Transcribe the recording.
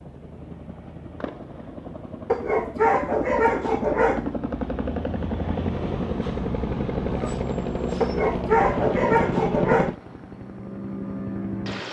(no speech)